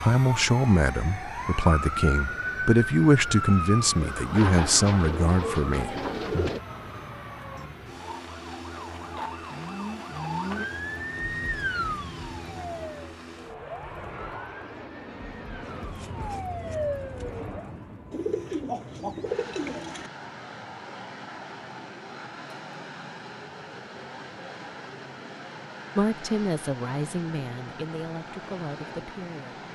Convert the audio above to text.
"I am sure, madam," replied the king, "but if you wish to convince me that you have some regard for me, marked him as a rising man in the electrical art of the period.